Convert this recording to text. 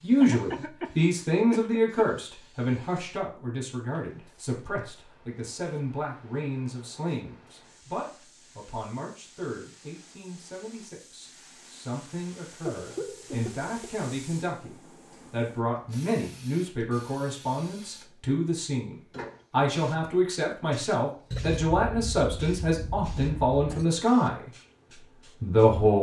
Usually, these things of the accursed have been hushed up or disregarded, suppressed like the 7 black rains of slains. But upon March 3rd, 1876, something occurred in Bath County, Kentucky, that brought many newspaper correspondents to the scene. I shall have to accept myself that gelatinous substance has often fallen from the sky. The whole